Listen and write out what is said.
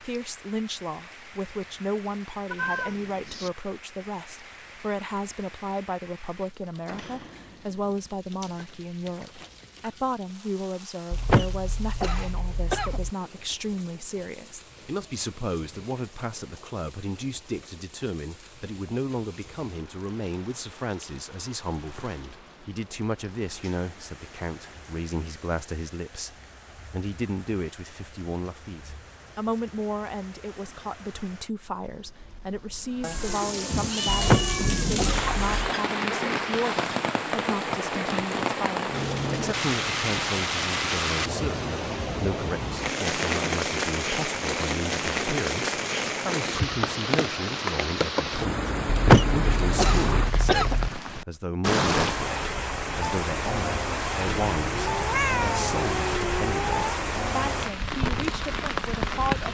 fierce lynch law, with which no one party had any right to reproach the rest, for it has been applied by the republic in America as well as by the monarchy in Europe. At bottom, we will observe, there was nothing in all this that was not extremely serious. It must be supposed that what had passed at the club had induced Dick to determine that it would no longer become him to remain with Sir Francis as his humble friend. "He did too much of this, you know," said the Count, raising his glass to his lips. "And he didn't do it with 51 Lafitte." A moment more, and it was caught between two fires, and it received the volley from the batteries in the city which, not having received the order, had not discontinued its firing. Excepting that the Count claimed his altogether own circuit, no correct success on that matter being possible by means of interference, Harry's preconceived notion was wrong in every point. Wimbledon schooled, he said, as though more than their bread, as though their honour, their wives, their souls depended on it. Advancing, he reached a point where the fog of